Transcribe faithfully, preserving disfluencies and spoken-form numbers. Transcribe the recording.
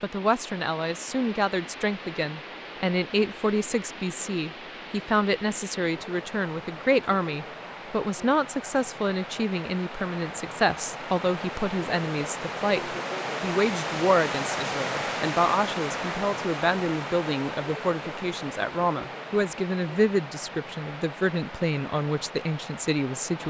But the Western allies soon gathered strength again, and in eight forty-six B C he found it necessary to return with a great army, but was not successful in achieving any permanent success, although he put his enemies to flight. He waged war against Israel, and Baasha was compelled to abandon the building of the fortifications at Ramah. Who has given a vivid description of the verdant plain on which the ancient city was situated.